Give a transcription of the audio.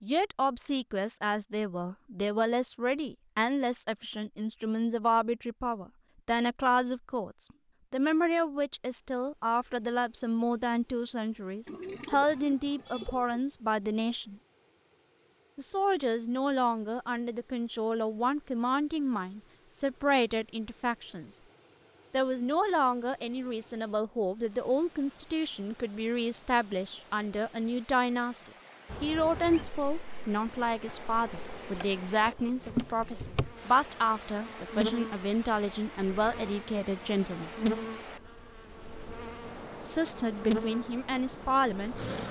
Yet obsequious as they were less ready and less efficient instruments of arbitrary power than a class of courts, the memory of which is still, after the lapse of more than 2 centuries, held in deep abhorrence by the nation. The soldiers, no longer under the control of one commanding mind, separated into factions. There was no longer any reasonable hope that the old constitution could be re-established under a new dynasty. He wrote and spoke, not like his father, with the exactness of a professor, but after the fashion of intelligent and well-educated gentlemen. Existed between him and his parliament